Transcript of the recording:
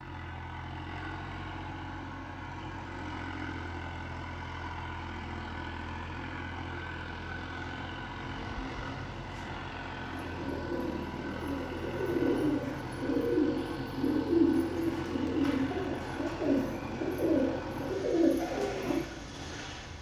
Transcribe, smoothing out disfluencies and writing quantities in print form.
(no speech)